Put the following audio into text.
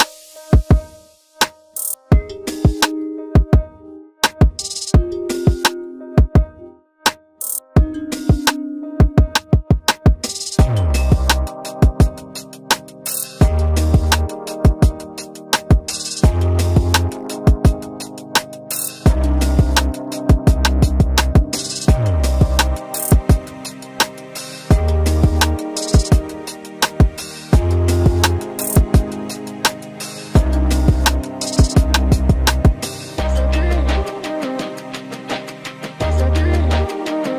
(no speech)